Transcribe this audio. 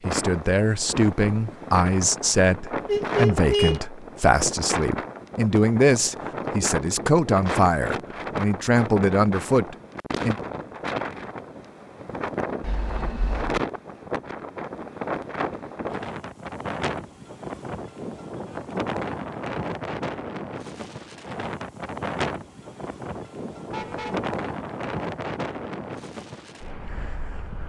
He stood there, stooping, eyes set and vacant, fast asleep. In doing this, he set his coat on fire, and he trampled it underfoot.